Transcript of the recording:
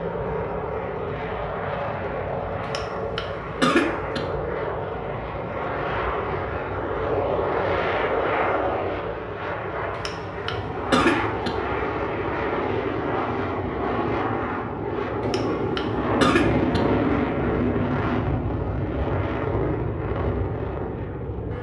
(no speech)